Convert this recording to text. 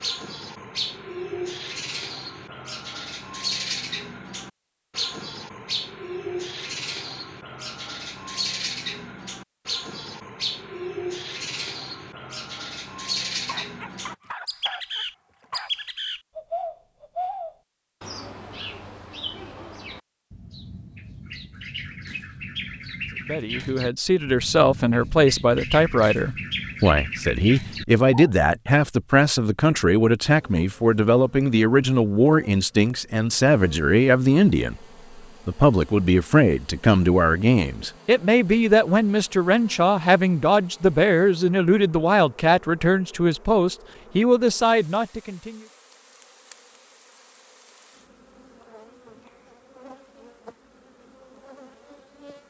Betty, who had seated herself in her place by the typewriter. "Why," said he, "if I did that, half the press of the country would attack me for developing the original war instincts and savagery of the Indian. The public would be afraid to come to our games." It may be that when Mr. Renshaw, having dodged the bears and eluded the wildcat, returns to his post, he will decide not to continue.